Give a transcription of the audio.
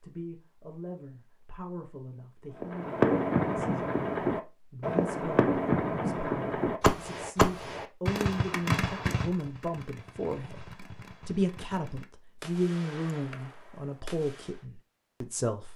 to be a lever powerful enough to heal once Will's power to succeed only in giving a pregnant woman a bump in the forehead, to be a catapult veering ruin on a pole kitten itself.